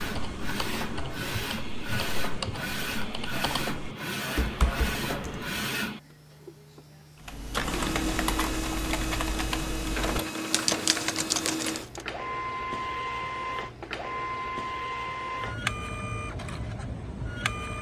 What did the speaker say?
(no speech)